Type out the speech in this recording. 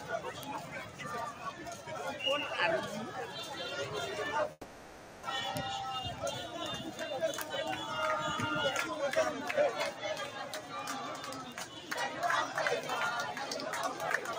(no speech)